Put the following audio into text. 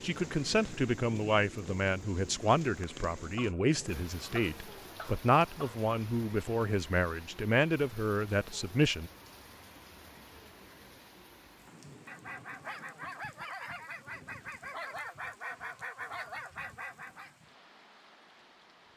She could consent to become the wife of the man who had squandered his property and wasted his estate, but not of one who, before his marriage, demanded of her that submission.